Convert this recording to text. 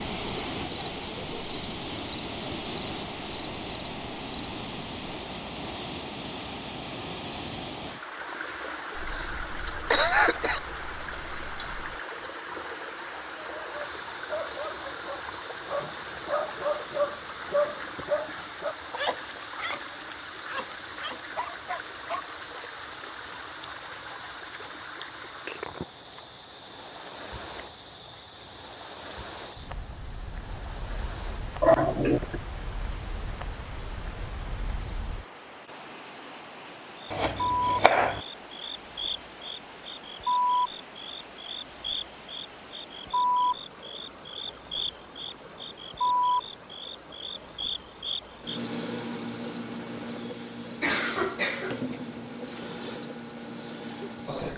(no speech)